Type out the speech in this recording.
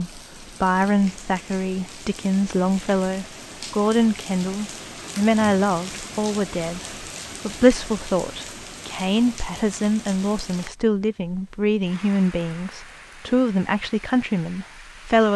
Byron, Thackeray, Dickens, Longfellow, Gordon, Kendall, the men I loved, all were dead. But blissful thought, Cain, Patterson and Lawson were still living, breathing human beings, 2 of them actually countrymen, fellow